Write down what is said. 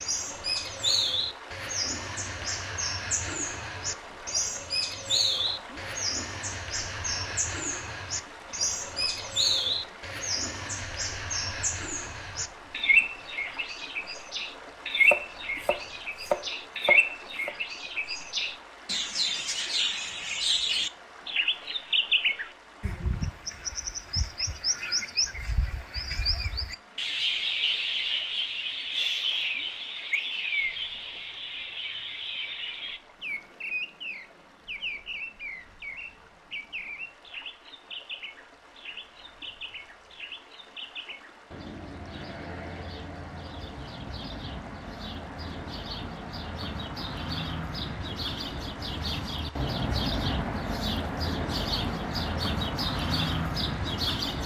(no speech)